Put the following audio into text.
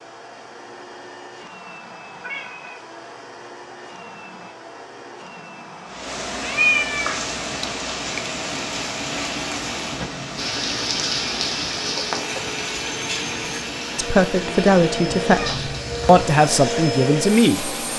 Perfect fidelity to fetch. I want to have something given to me.